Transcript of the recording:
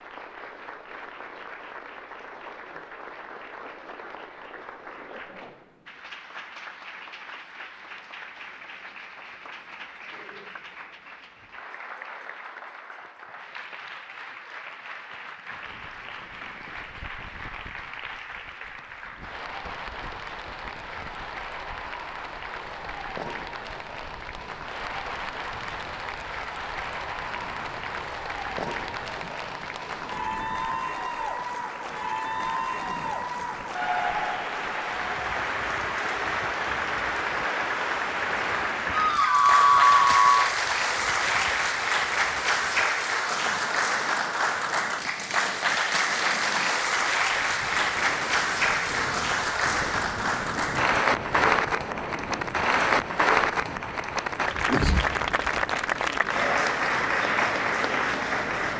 (no speech)